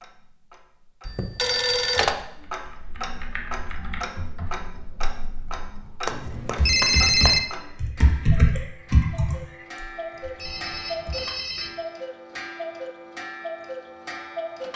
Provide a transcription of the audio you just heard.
(no speech)